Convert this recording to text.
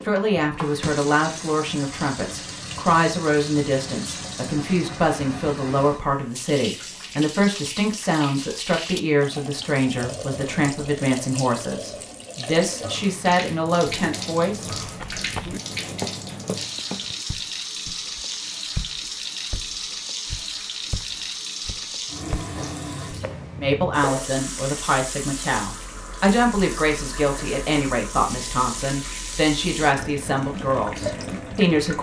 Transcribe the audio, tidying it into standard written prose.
Shortly after was heard a loud flourishing of trumpets. Cries arose in the distance. A confused buzzing filled the lower part of the city, and the first distinct sounds that struck the ears of the stranger was the tramp of advancing horses. "This," she said in a low, tense voice. Mabel Allison, or the Pi Sigma Tau. "I don't believe Grace is guilty at any rate," thought Miss Thompson. Then she addressed the assembled girls. Seniors had